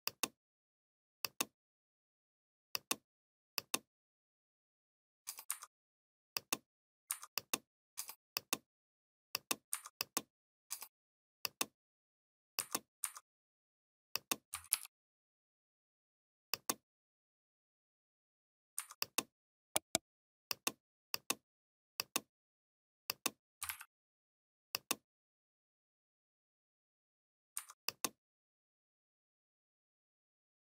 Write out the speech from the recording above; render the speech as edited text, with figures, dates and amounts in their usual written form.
(no speech)